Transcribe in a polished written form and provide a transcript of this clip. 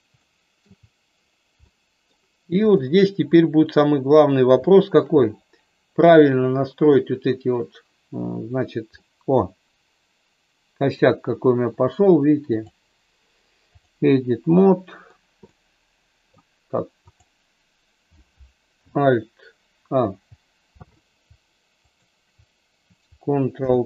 И вот здесь теперь будет самый главный вопрос какой. Правильно настроить вот эти вот, значит, косяк какой у меня пошел, видите. Edit мод. Так. Alt. Ctrl